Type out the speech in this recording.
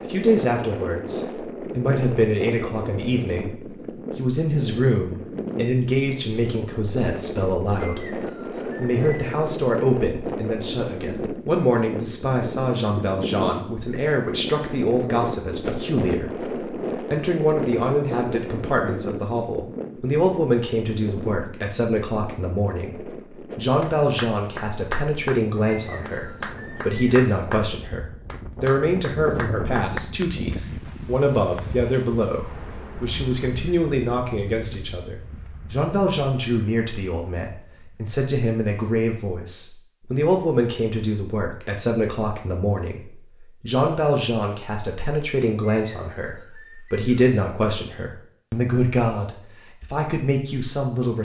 A few days afterwards, it might have been at 8 o'clock in the evening, he was in his room and engaged in making Cosette spell aloud, when they heard the house door open and then shut again. One morning the spy saw Jean Valjean with an air which struck the old gossip as peculiar, entering one of the uninhabited compartments of the hovel. When the old woman came to do the work at 7 o'clock in the morning, Jean Valjean cast a penetrating glance on her, but he did not question her. There remained to her from her past 2 teeth, one above, the other below, which she was continually knocking against each other. Jean Valjean drew near to the old man, and said to him in a grave voice. When the old woman came to do the work at 7 o'clock in the morning, Jean Valjean cast a penetrating glance on her, but he did not question her. The good God, if I could make you some little